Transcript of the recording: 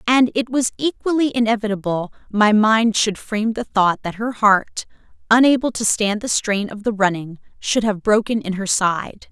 and it was equally inevitable my mind should frame the thought that her heart, unable to stand the strain of the running, should have broken in her side.